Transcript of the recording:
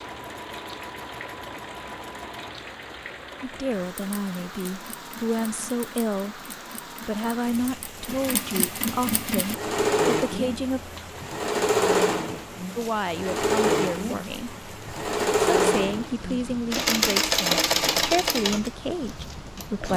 Dear Hermione, who am so ill, but have I not told you often that the caging of... why you have come here for me? So saying, he pleasingly embraced her carefully in the cage, replied